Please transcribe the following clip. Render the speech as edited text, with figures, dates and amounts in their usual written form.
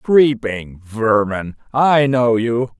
Creeping vermin, I know you.